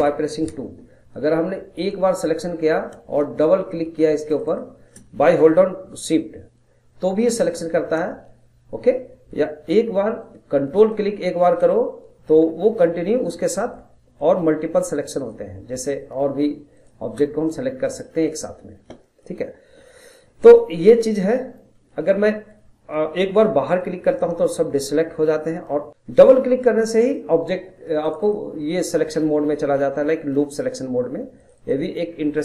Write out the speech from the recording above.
By pressing 2। अगर हमने एक बार सिलेक्शन किया और डबल क्लिक किया इसके ऊपर बाय होल्ड ऑन शिफ्ट तो भी ये सिलेक्शन करता है, ओके। या एक बार कंट्रोल क्लिक एक बार करो तो वो कंटिन्यू उसके साथ और मल्टीपल सिलेक्शन होते हैं, जैसे और भी ऑब्जेक्ट को हम सेलेक्ट कर सकते हैं एक साथ में, ठीक है। तो ये चीज है। अगर मैं एक बार बाहर क्लिक करता हूं तो सब डिसलेक्ट हो जाते हैं और डबल क्लिक करने से ही ऑब्जेक्ट आपको ये सिलेक्शन मोड में चला जाता है, लाइक लूप सिलेक्शन मोड में। ये भी एक इंटरेस्टिंग